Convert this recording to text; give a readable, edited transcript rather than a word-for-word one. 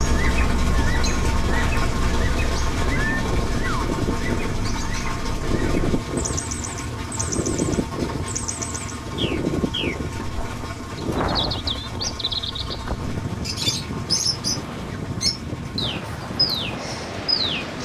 (no speech)